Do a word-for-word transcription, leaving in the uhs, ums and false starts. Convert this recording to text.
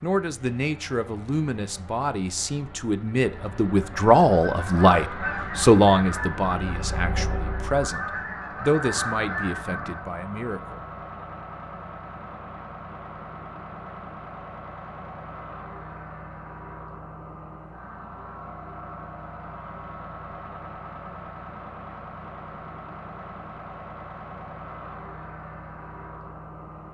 nor does the nature of a luminous body seem to admit of the withdrawal of light, so long as the body is actually present, though this might be effected by a miracle.